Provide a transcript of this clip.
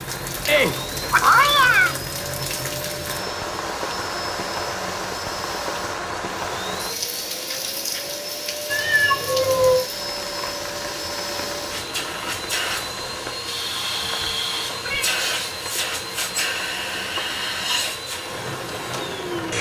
Hey! Oh yeah!